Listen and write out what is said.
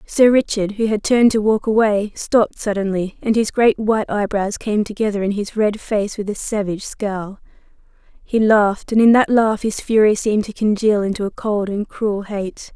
Sir Richard, who had turned to walk away, stopped suddenly, and his great white eyebrows came together in his red face with a savage scowl. He laughed, and in that laugh his fury seemed to congeal into a cold and cruel hate.